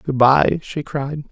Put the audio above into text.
"Goodbye," she cried.